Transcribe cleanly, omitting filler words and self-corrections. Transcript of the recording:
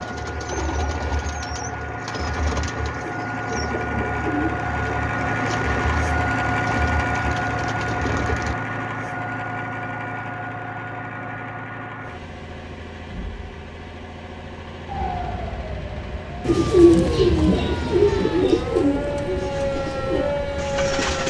(no speech)